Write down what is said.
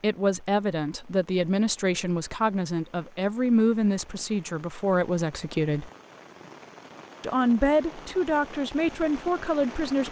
It was evident that the administration was cognizant of every move in this procedure before it was executed. On bed, 2 doctors, matron, 4 colored prisoners,